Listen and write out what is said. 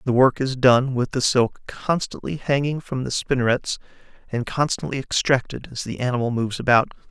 The work is done with the silk constantly hanging from the spinnerets and constantly extracted as the animal moves about.